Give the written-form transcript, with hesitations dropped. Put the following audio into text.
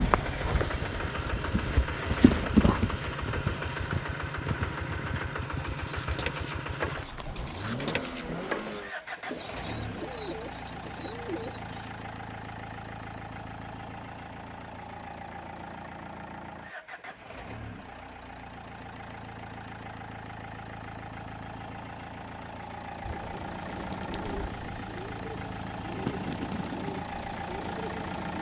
(no speech)